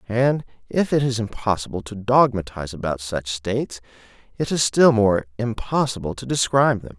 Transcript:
And if it is impossible to dogmatize about such states, it is still more impossible to describe them.